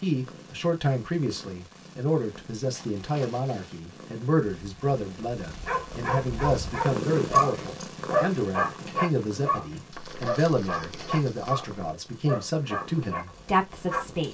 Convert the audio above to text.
He, a short time previously, in order to possess the entire monarchy, had murdered his brother Bleda, and having thus become very powerful, Andorant, king of the Zepidi, and Velimir, king of the Ostrogoths, became subject to him. Depths of space.